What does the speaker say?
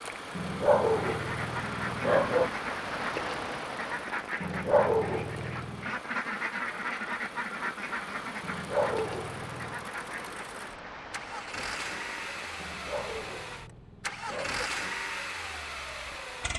(no speech)